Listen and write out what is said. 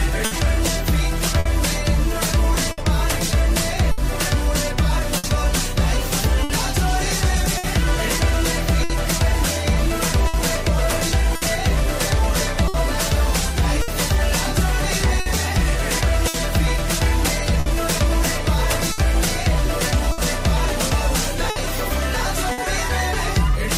(no speech)